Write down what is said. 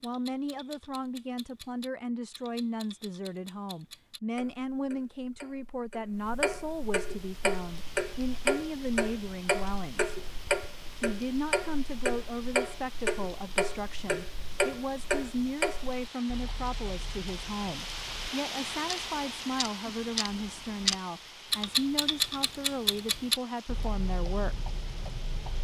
while many of the throng began to plunder and destroy Nun's deserted home. Men and women came to report that not a soul was to be found in any of the neighboring dwellings. He did not come to gloat over the spectacle of destruction. It was his nearest way from the necropolis to his home. Yet a satisfied smile hovered around his stern mouth as he noticed how thoroughly the people had performed their work.